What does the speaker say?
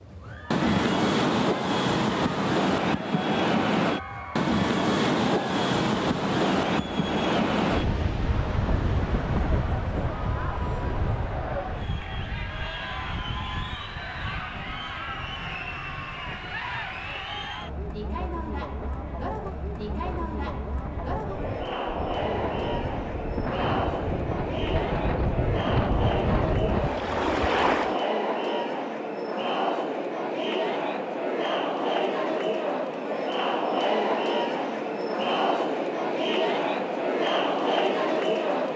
(no speech)